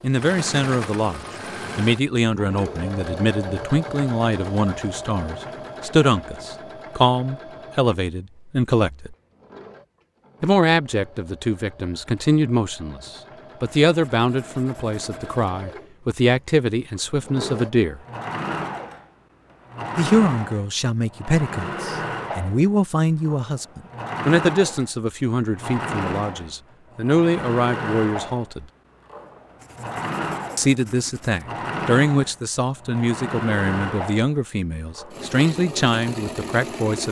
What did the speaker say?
In the very center of the lodge, immediately under an opening that admitted the twinkling light of 1 or 2 stars, stood Uncas, calm, elevated, and collected. The more abject of the 2 victims continued motionless, but the other bounded from the place at the cry with the activity and swiftness of a deer. The Huron girls shall make you petticoats, and we will find you a husband. When at the distance of a few hundred feet from the lodges, the newly arrived warriors halted. Succeeded this attack, during which the soft and musical merriment of the younger females strangely chimed with the cracked voice of